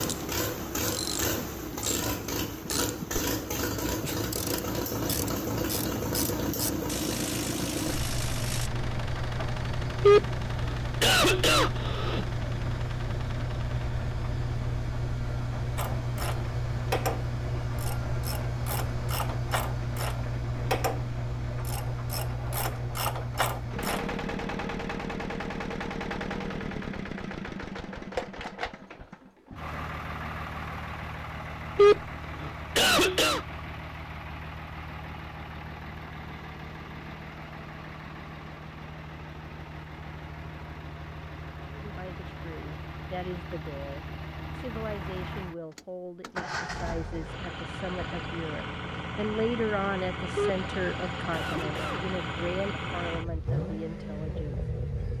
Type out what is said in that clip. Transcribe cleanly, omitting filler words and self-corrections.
That is the goal. Civilization will hold exercises at the summit of Europe, and later on at the center of continents, in a grand parliament of the intelligence.